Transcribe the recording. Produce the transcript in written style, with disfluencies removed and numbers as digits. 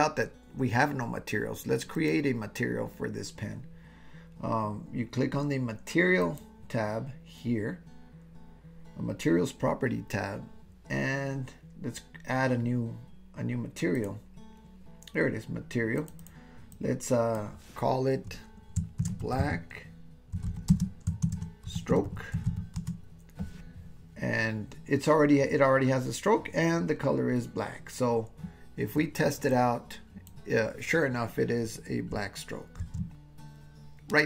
out that we have no materials. Let's create a material for this pen. You click on the material tab here, a materials property tab, and let's add a new material. There it is, material. Let's call it black stroke, and it already has a stroke and the color is black. So if we test it out, sure enough, it is a black stroke.